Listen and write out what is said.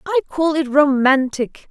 I call it romantic.